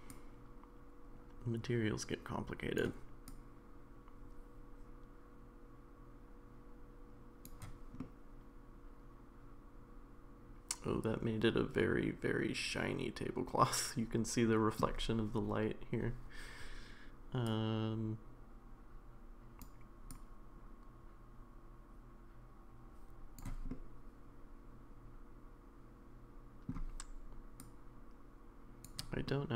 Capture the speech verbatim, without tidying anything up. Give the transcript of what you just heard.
Materials get complicated. Oh, that made it a very, very shiny tablecloth. You can see the reflection of the light here. Um, I don't know.